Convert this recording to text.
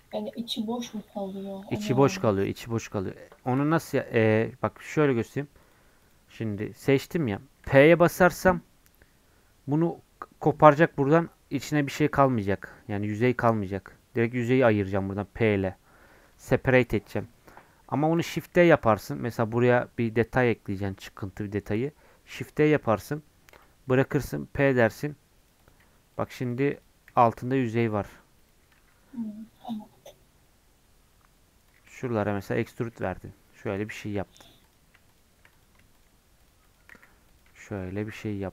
Yani içi boş mu kalıyor? İçi boş kalıyor. İçi boş kalıyor. Onu nasıl bak şöyle göstereyim. Şimdi seçtim ya. P'ye basarsam bunu koparacak buradan. İçine bir şey kalmayacak. Yani yüzey kalmayacak. Direkt yüzeyi ayıracağım buradan P ile. Separate edeceğim. Ama onu Shift'e yaparsın. Mesela buraya bir detay ekleyeceksin. Çıkıntı bir detayı. Shift'e yaparsın. Bırakırsın. P dersin. Bak şimdi altında yüzey var. Şuralara mesela extrude verdin. Şöyle bir şey yaptın. Şöyle bir şey yap.